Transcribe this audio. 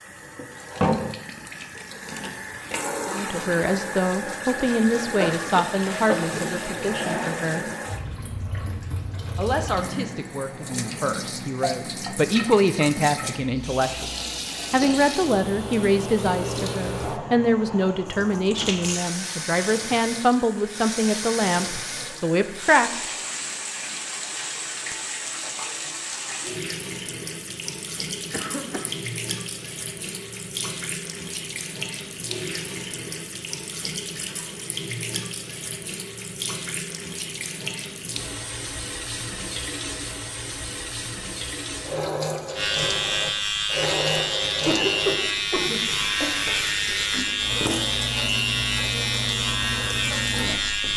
To her as though hoping in this way to soften the hardness of her position for her. A less artistic work than the first, he wrote, but equally fantastic and intellectual. Having read the letter, he raised his eyes to her, and there was no determination in them. The driver's hand fumbled with something at the lamp. The whip cracked.